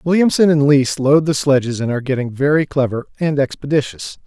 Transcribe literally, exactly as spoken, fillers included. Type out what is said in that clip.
Williamson and Lease load the sledges and are getting very clever and expeditious.